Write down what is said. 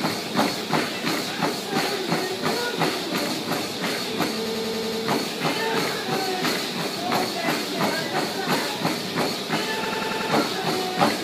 (no speech)